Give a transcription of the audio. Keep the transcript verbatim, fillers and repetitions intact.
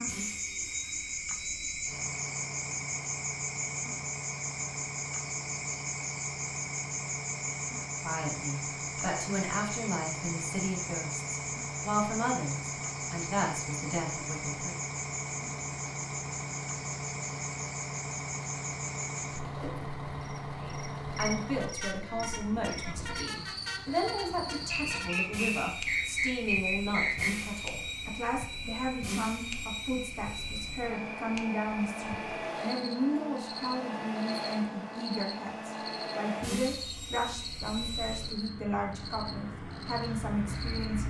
Quietly, but to an afterlife in the city of ghosts, while from others, and thus was the death of Wickenfoot. And built where the castle moat must have been. And then there was that detestable little river, steaming all night in kettle. At last, the heavy hum of footsteps was heard coming down the street, and every window was crowded and listened with eager heads, while Peter rushed downstairs to meet the large goblin, having some experience